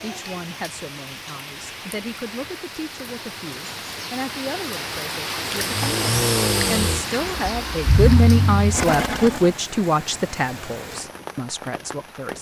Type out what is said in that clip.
Each one had so many eyes that he could look at the teacher with a few, and at the other little playfish with a few, and still have a good many eyes left with which to watch the tadpoles. Muskrats looked very